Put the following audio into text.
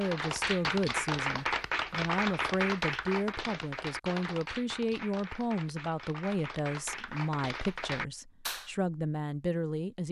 Voyage is still good, Susan, but I'm afraid the dear public is going to appreciate your poems about the way it does my pictures, shrugged the man bitterly as he